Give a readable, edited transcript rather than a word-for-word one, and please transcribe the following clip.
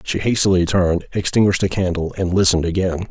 She hastily turned, extinguished the candle, and listened again.